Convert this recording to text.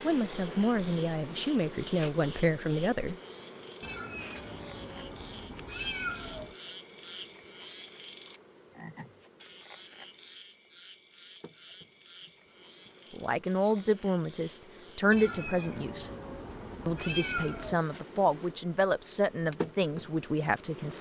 One must have more than the eye of a shoemaker to know one pair from the other. Like an old diplomatist, turned it to present use, able to dissipate some of the fog which envelops certain of the things which we have to consider.